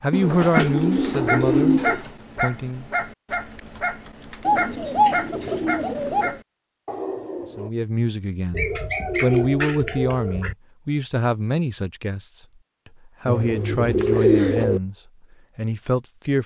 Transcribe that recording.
"Have you heard our news?" said the mother, pointing. "Listen, we have music again. When we were with the army, we used to have many such guests." How he had tried to join their hands, and he felt fearful